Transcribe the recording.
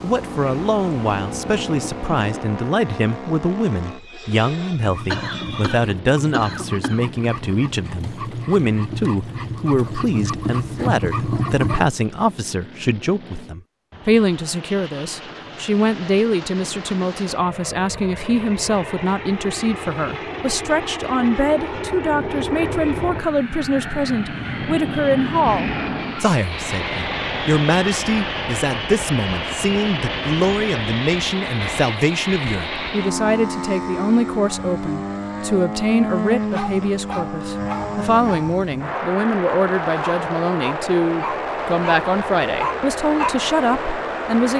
What for a long while especially surprised and delighted him were the women, young and healthy, without a dozen officers making up to each of them. Women, too, who were pleased and flattered that a passing officer should joke with them. Failing to secure this, she went daily to Mr. Tumulty's office asking if he himself would not intercede for her. Was stretched on bed, 2 doctors, matron, 4 colored prisoners present, Whitaker and Hall. Sire, said he, your majesty is at this moment singing the glory of the nation and the salvation of Europe. He decided to take the only course open, to obtain a writ of habeas corpus. The following morning, the women were ordered by Judge Maloney to come back on Friday. Was told to shut up and was